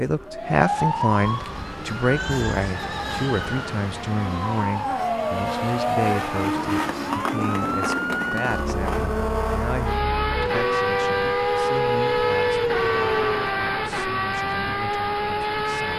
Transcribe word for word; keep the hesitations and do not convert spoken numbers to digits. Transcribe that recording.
They looked half inclined to break away two or three times during the morning. The next news day approached, it became as bad as ever. And I had vexation, seeing me last, so much as I went into the sun.